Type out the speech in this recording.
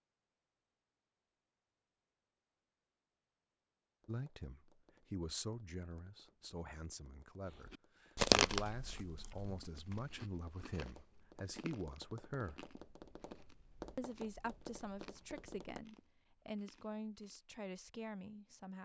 Liked him. He was so generous, so handsome and clever, that at last she was almost as much in love with him as he was with her. As if he's up to some of his tricks again, and is going to try to scare me somehow.